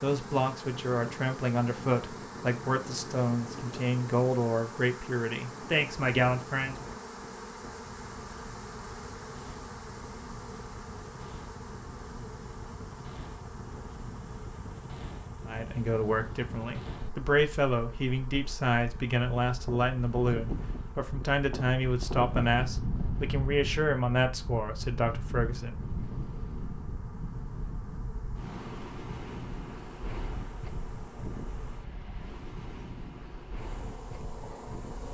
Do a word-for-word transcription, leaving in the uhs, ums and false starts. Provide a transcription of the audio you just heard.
Those blocks which you are trampling underfoot, like worthless stones, contain gold ore of great purity. Thanks, my gallant friend." And go to work differently. The brave fellow, heaving deep sighs, began at last to lighten the balloon, but from time to time he would stop and ask, "We can reassure him on that score," said Doctor Ferguson.